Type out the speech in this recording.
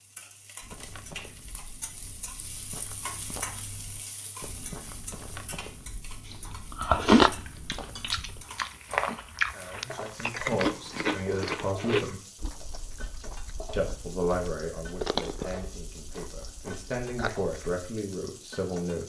Just for the library on which he is painting in paper, and standing before it directly wrote several notes